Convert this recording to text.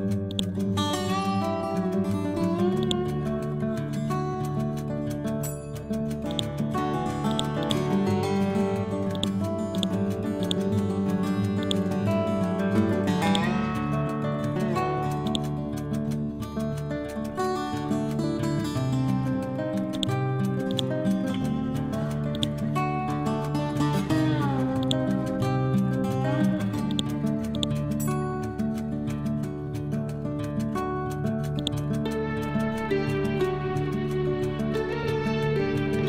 (no speech)